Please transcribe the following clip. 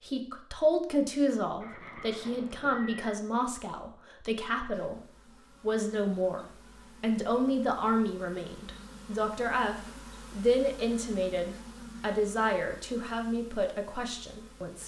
He told Kutuzov that he had come because Moscow, the capital, was no more, and only the army remained. Dr. F then intimated a desire to have me put a question.